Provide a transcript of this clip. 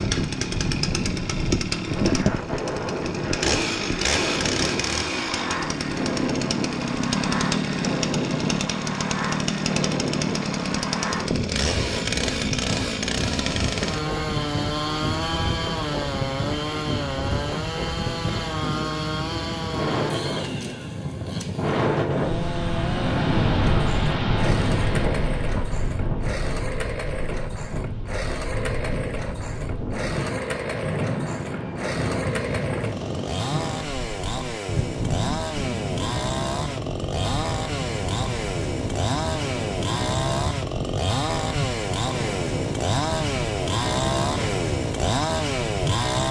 (no speech)